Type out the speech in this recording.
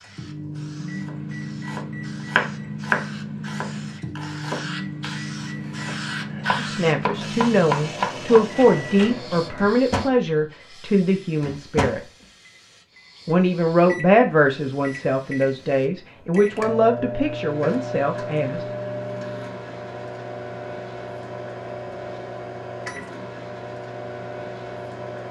Snappers too known to afford deep or permanent pleasure to the human spirit. One even wrote bad verses oneself in those days, in which one loved to picture oneself as